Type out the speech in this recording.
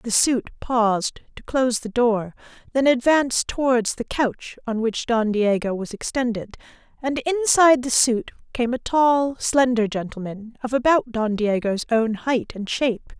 The suit paused to close the door, then advanced towards the couch on which Don Diego was extended, and inside the suit came a tall, slender gentleman of about Don Diego's own height and shape.